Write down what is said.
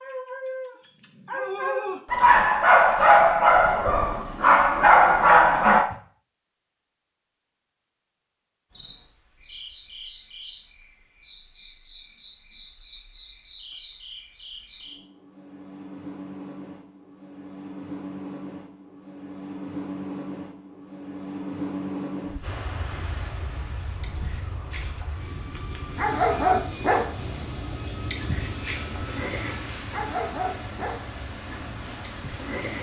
(no speech)